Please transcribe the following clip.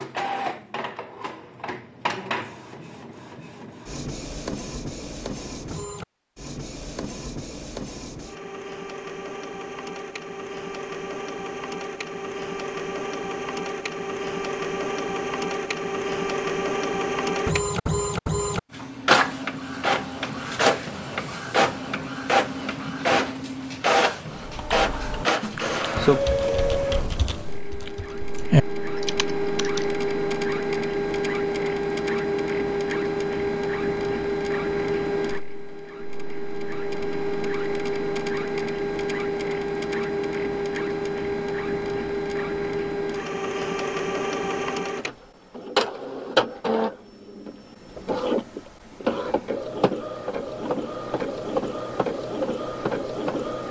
So